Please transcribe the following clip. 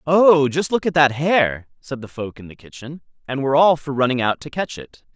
"Oh, just look at that hare," said the folk in the kitchen, and were all for running out to catch it.